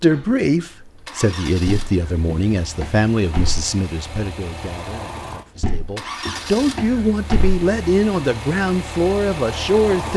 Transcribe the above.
"Mr. Brief," said the idiot the other morning as the family of Mrs. Smithers Pettigrue gathered at the breakfast table, "don't you want to be let in on the ground floor of a sure thing?"